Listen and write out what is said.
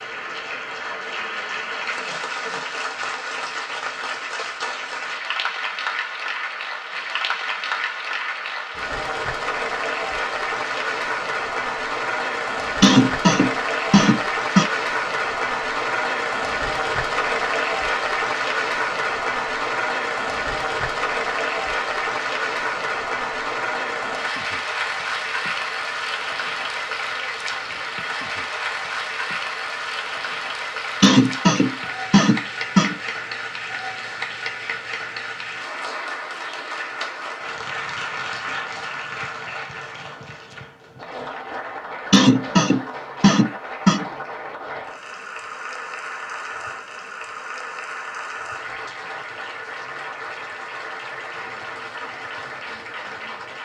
(no speech)